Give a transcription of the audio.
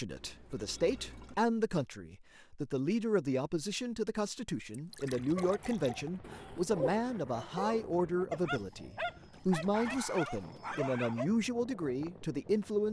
unfortunate for the state and the country that the leader of the opposition to the Constitution in the New York Convention was a man of a high order of ability, whose mind was open in an unusual degree to the influence